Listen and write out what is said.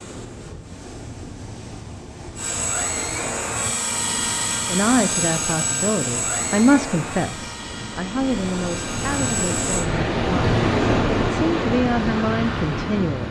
An eye to that possibility, I must confess. I hovered in the most out-of-the-way zone of the mind. It seemed to be on her mind continually.